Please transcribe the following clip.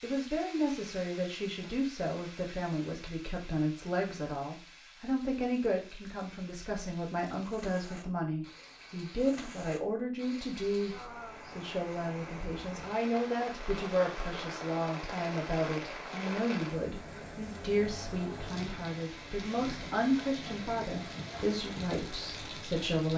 It was very necessary that she should do so if the family was to be kept on its legs at all. I don't think any good can come from discussing what my uncle does with the money." "You did what I ordered you to do," said Chauvelin with impatience. "I know that, but you were a precious long time about it." "I know you would. You dear, sweet, kind-hearted, but most unchristian father." "Is right," said Chauvelin.